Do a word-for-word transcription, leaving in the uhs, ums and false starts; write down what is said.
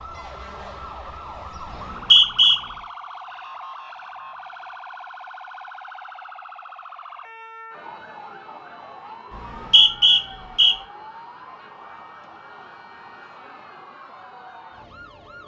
(no speech)